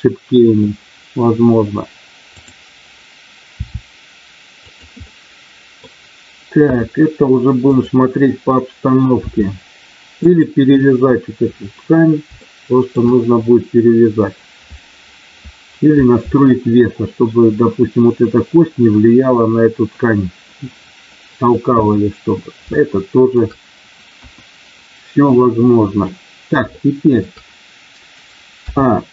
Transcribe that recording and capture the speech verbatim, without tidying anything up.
цепкими, возможно. Так, это уже будем смотреть по обстановке. Или перевязать вот эту ткань. Просто нужно будет перевязать. Или настроить веса, чтобы, допустим, вот эта кость не влияла на эту ткань. Толкала ее, чтобы. Это тоже все возможно. Так, теперь. А,